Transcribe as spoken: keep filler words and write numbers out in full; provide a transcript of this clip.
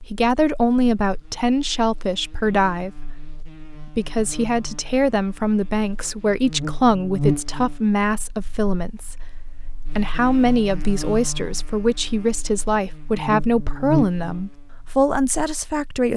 He gathered only about ten shellfish per dive, because he had to tear them from the banks where each clung with its tough mass of filaments. And how many of these oysters for which he risked his life would have no pearl in them? Full unsatisfactory